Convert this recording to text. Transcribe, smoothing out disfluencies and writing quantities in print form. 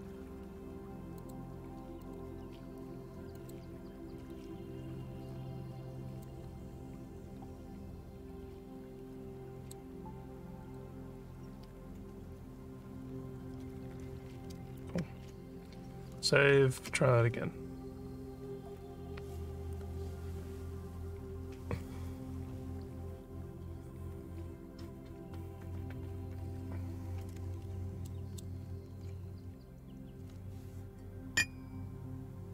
Save, try that again.